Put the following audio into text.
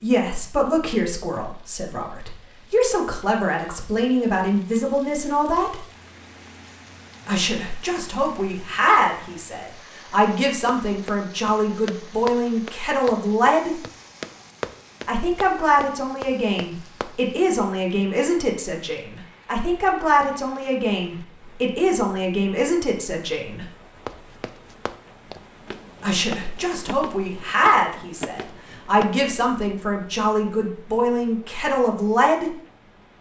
"Yes, but look here, Squirrel," said Robert. "You're so clever at explaining about invisibleness and all that." "I should just hope we had," he said. "I'd give something for a jolly good boiling kettle of lead." "I think I'm glad it's only a game." "It is only a game, isn't it?" said Jane. "I think I'm glad it's only a game." "It is only a game, isn't it?" said Jane. "I should just hope we had," he said. "I'd give something for a jolly good boiling kettle of lead."